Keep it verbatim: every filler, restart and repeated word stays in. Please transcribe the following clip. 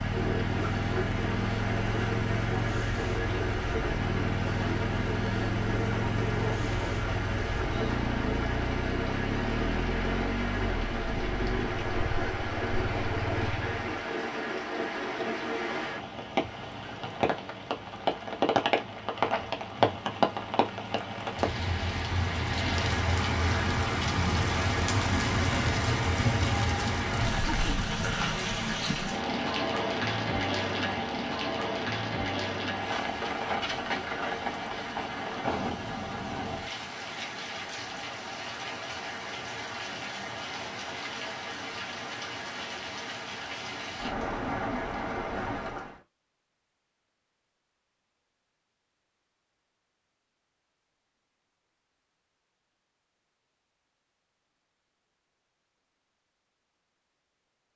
(no speech)